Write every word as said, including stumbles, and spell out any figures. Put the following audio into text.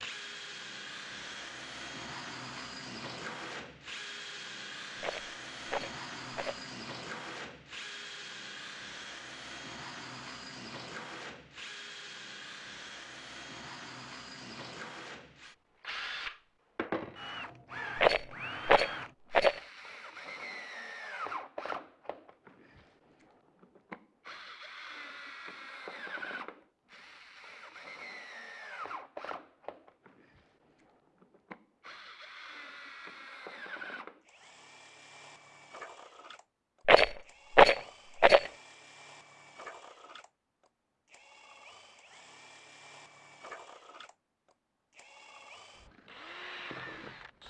(no speech)